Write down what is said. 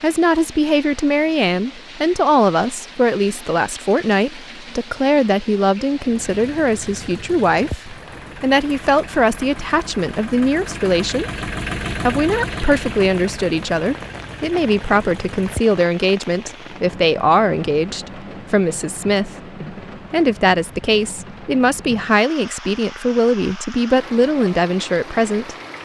Has not his behavior to Marianne, and to all of us, for at least the last fortnight, declared that he loved and considered her as his future wife, and that he felt for us the attachment of the nearest relation? Have we not perfectly understood each other? It may be proper to conceal their engagement, if they are engaged, from Mrs. Smith. And if that is the case, it must be highly expedient for Willoughby to be but little in Devonshire at present,